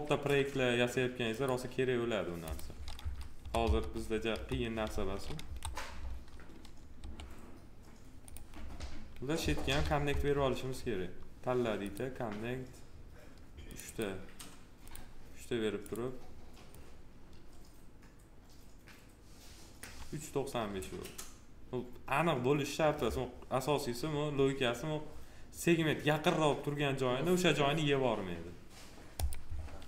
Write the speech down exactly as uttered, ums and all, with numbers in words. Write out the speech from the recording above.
Topda proyektler yasayotganingizda rosa kerak bo'ladi u narsa. Hozir bizda qiyin narsa emas u. Bunda shetga ham connect berib olishimiz kerak. Tanladikda connect uchta uchta berib turib uch to'qson besh bo'ldi. Bu aniq bo'lish shart emas. Asosiysi bu logikasi bu segment yaqinroq turgan joyini o'sha joyini yeb olmaydi.